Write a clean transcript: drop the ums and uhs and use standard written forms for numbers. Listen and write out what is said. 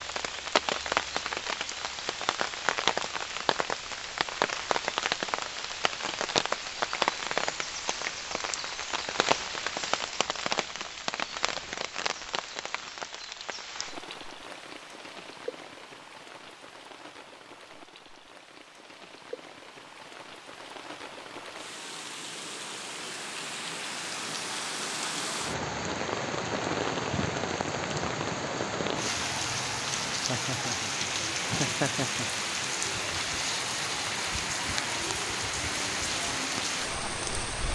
(no speech)